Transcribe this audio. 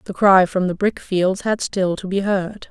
The cry from the brick fields had still to be heard.